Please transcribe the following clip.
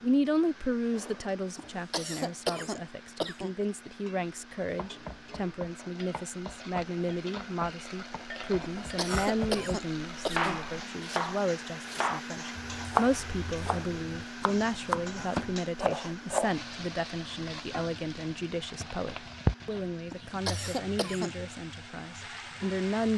We need only peruse the titles of chapters in Aristotle's Ethics to be convinced that he ranks courage, temperance, magnificence, magnanimity, modesty, prudence, and a manly openness among the virtues, as well as justice and friendship. Most people, I believe, will naturally, without premeditation, assent to the definition of the elegant and judicious poet. Willingly, the conduct of any dangerous enterprise, under none